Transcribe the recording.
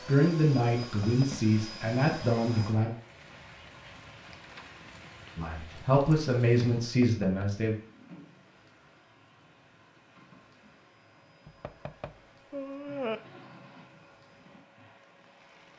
During the night the wind ceased, and at dawn the glad light. Helpless amazement seized them as they